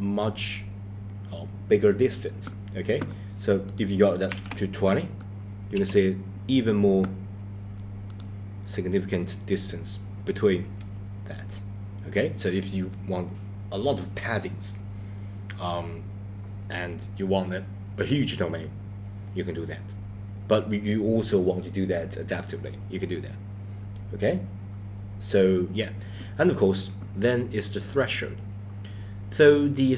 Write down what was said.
much bigger distance. Okay, so if you got that to 20, you can see even more significant distance between that. Okay, so if you want a lot of paddings and you want a huge domain, you can do that. But you also want to do that adaptively, you can do that. Okay, so yeah, and of course then is the threshold. So the